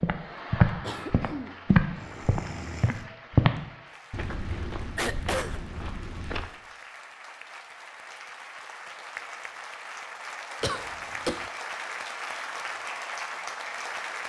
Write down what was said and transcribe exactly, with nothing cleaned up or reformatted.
(no speech)